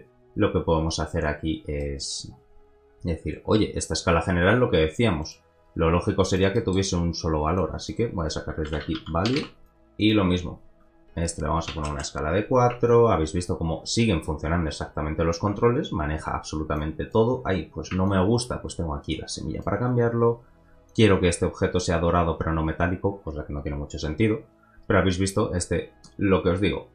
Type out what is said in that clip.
lo que podemos hacer aquí es decir, oye, esta escala general, lo que decíamos, lo lógico sería que tuviese un solo valor, así que voy a sacar desde aquí value y lo mismo. Este le vamos a poner una escala de 4, habéis visto cómo siguen funcionando exactamente los controles, maneja absolutamente todo. Ahí pues no me gusta, pues tengo aquí la semilla para cambiarlo. Quiero que este objeto sea dorado pero no metálico, cosa que no tiene mucho sentido. Pero habéis visto lo que os digo,